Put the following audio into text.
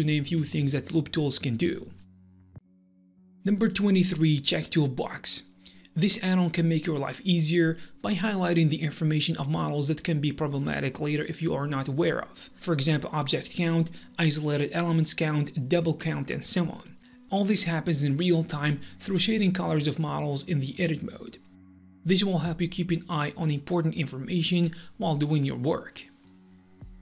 to name few things that loop tools can do. Number 23, Check Toolbox. This add-on can make your life easier by highlighting the information of models that can be problematic later if you are not aware of. For example, object count, isolated elements count, double count, and so on. All this happens in real time through shading colors of models in the edit mode. This will help you keep an eye on important information while doing your work.